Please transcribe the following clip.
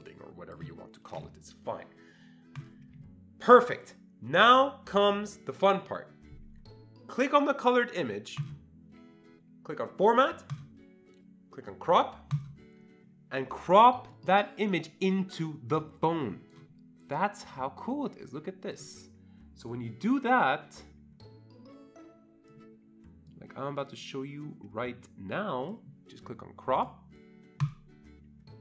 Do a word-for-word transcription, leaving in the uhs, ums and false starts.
or whatever you want to call it. It's fine. Perfect. Now comes the fun part. Click on the colored image. Click on Format. Click on Crop. And crop that image into the phone. That's how cool it is. Look at this. So when you do that, like I'm about to show you right now, just click on Crop.